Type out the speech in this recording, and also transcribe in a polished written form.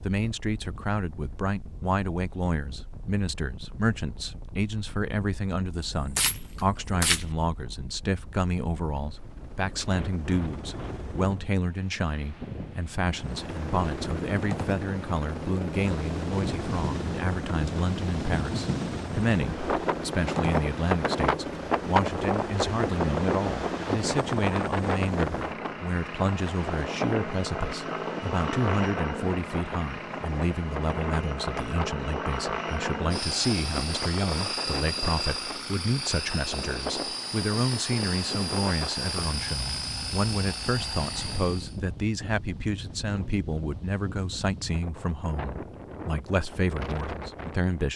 The main streets are crowded with bright, wide-awake lawyers, ministers, merchants, agents for everything under the sun, ox drivers and loggers in stiff, gummy overalls, back-slanting dudes, well-tailored and shiny, and fashions and bonnets of every feather and color bloom gaily in the noisy throng and advertise London and Paris. To many, especially in the Atlantic states, Washington is hardly known at all. It is situated on the main river, where it plunges over a sheer precipice, about 240 feet high, and leaving the level meadows of the ancient lake basin. I should like to see how Mr. Young, the lake prophet, would meet such messengers, with their own scenery so glorious ever on show. One would at first thought suppose that these happy Puget Sound people would never go sightseeing from home, like less favored worlds. Their ambition